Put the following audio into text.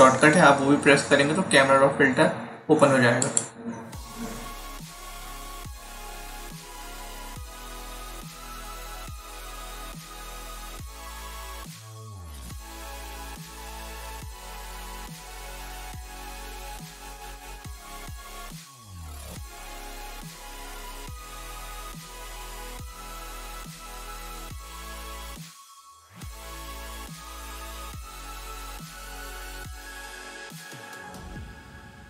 Shortcut है, आप वो भी प्रेस करेंगे तो कैमरा रॉ फिल्टर ओपन हो जाएगा।